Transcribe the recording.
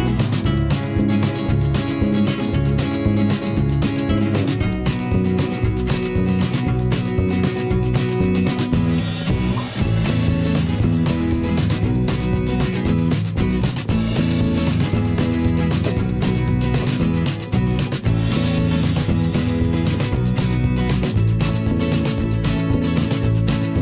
(no speech)